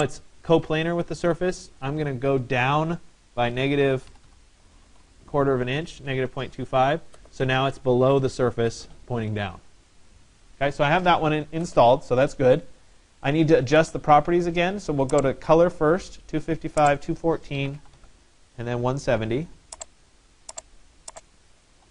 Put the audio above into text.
it's coplanar with the surface, I'm going to go down by negative 1/4 of an inch, negative 0.25. So now it's below the surface pointing down. Okay, so I have that one installed, so that's good. I need to adjust the properties again, so we'll go to color first, 255, 214, and then 170.